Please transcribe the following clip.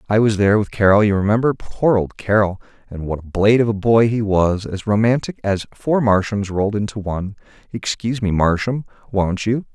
I was there with Carol, you remember? Poor old Carol. And what a blade of a boy he was, as romantic as 4 Marshams rolled into one. Excuse me, Marsham, won't you?